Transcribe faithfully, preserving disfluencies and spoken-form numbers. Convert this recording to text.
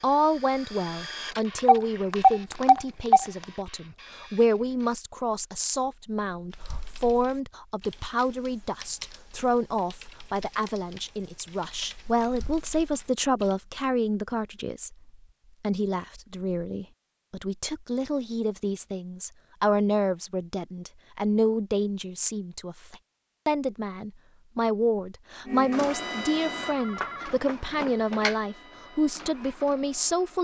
All went well until we were within twenty paces of the bottom, where we must cross a soft mound formed of the powdery dust thrown off by the avalanche in its rush. "Well, it will save us the trouble of carrying the cartridges," and he laughed drearily. But we took little heed of these things. Our nerves were deadened, and no danger seemed to afflict. Splendid man, my ward, my most dear friend, the companion of my life, who stood before me so full